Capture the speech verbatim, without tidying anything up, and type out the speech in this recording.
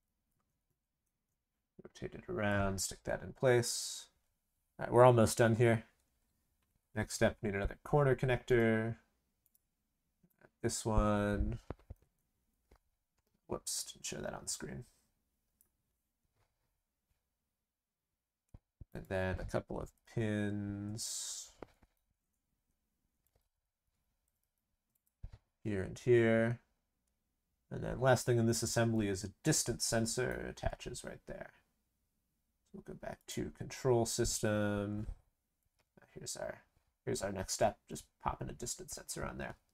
Rotate it around, stick that in place. All right, we're almost done here. Next step, need another corner connector. This one. Whoops, didn't show that on the screen. And then a couple of pins here and here. And then last thing in this assembly is a distance sensor. It attaches right there. So we'll go back to control system. Here's our, here's our next step. Just popping a distance sensor on there.